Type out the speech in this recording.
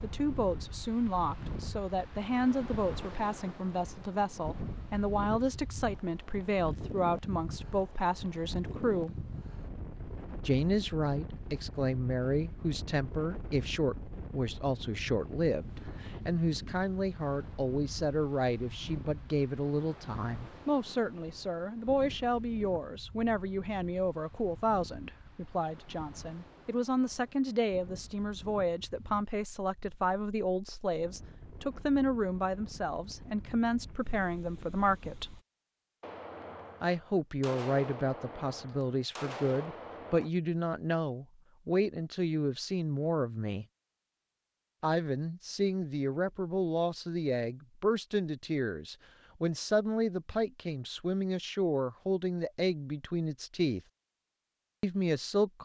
The two boats soon locked, so that the hands of the boats were passing from vessel to vessel, and the wildest excitement prevailed throughout amongst both passengers and crew. "Jane is right," exclaimed Mary, whose temper, if short, was also short-lived, and whose kindly heart always set her right if she but gave it a little time. "Most certainly, sir. The boy shall be yours, whenever you hand me over a cool 1,000, replied Johnson. It was on the second day of the steamer's voyage that Pompey selected 5 of the old slaves, took them in a room by themselves, and commenced preparing them for the market. "I hope you are right about the possibilities for good, but you do not know. Wait until you have seen more of me." Ivan, seeing the irreparable loss of the egg, burst into tears, when suddenly the pike came swimming ashore, holding the egg between its teeth. "Leave me a silk